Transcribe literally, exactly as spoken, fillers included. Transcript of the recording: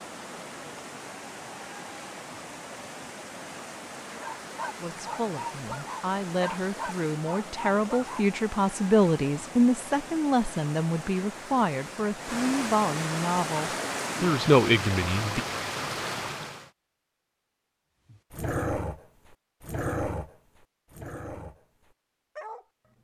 was full of me. I led her through more terrible future possibilities in the second lesson than would be required for a three-volume novel. There is no ignominy.